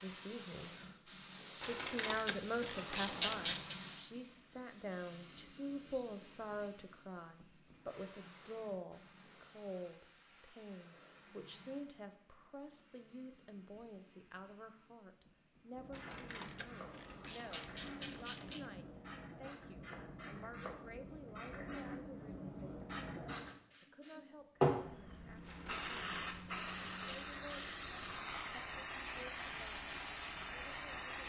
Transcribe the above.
This evening, 16 hours at most had passed by. She sat down, too full of sorrow to cry, but with a dull, cold pain, which seemed to have pressed the youth and buoyancy out of her heart. Never No, not tonight. Thank you. And Margaret gravely lighted me out of the room and looked at me. I could not help coming and asking her.